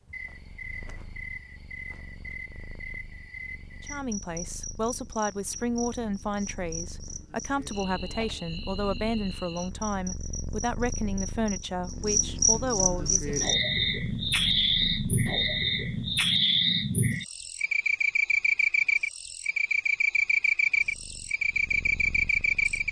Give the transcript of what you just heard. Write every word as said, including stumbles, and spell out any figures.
Charming place, well supplied with spring water and fine trees. A comfortable habitation, although abandoned for a long time, without reckoning the furniture, which, although old, is...